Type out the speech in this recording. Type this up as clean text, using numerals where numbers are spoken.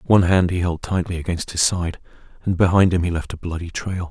One hand he held tightly against his side, and behind him he left a bloody trail.